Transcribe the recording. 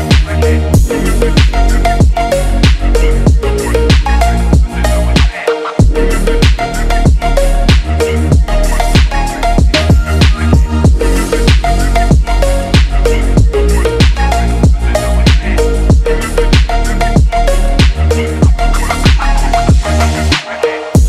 (no speech)